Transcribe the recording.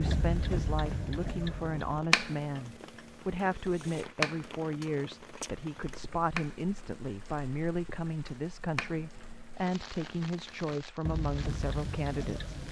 who spent his life looking for an honest man would have to admit every 4 years that he could spot him instantly by merely coming to this country and taking his choice from among the several candidates